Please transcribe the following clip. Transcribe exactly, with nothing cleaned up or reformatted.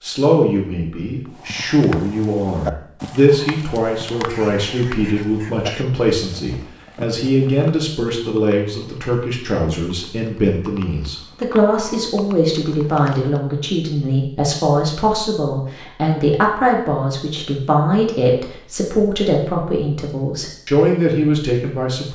Slow you may be, sure you are. This he twice or thrice repeated with much complacency, as he again dispersed the legs of the Turkish trousers and bent the knees. The glass is always to be divided longitudinally as far as possible, and the upright bars which divide it supported at proper intervals. Showing that he was taken by surprise,